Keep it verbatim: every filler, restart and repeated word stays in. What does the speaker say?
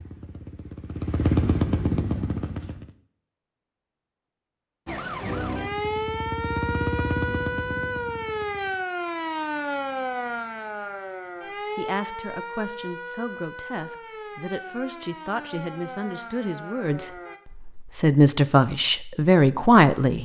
He asked her a question so grotesque that at first she thought she had misunderstood his words. Said Mister Fyshe very quietly.